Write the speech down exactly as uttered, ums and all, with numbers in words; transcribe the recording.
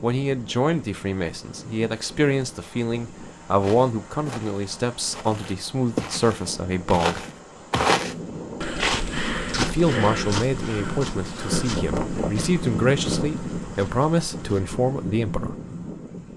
When he had joined the Freemasons, he had experienced the feeling of one who confidently steps onto the smooth surface of a bog. The field marshal made an appointment to see him, received him graciously, and promised to inform the Emperor.